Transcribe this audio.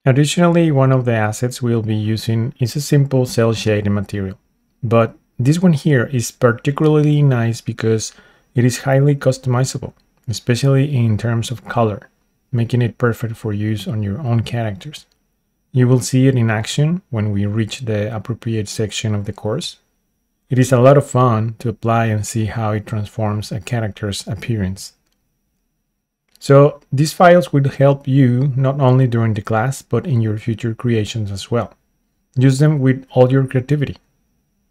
Additionally, one of the assets we'll be using is a simple cell shading material, but this one here is particularly nice because it is highly customizable, especially in terms of color, making it perfect for use on your own characters. You will see it in action when we reach the appropriate section of the course. It is a lot of fun to apply and see how it transforms a character's appearance. So these files will help you not only during the class, but in your future creations as well. Use them with all your creativity.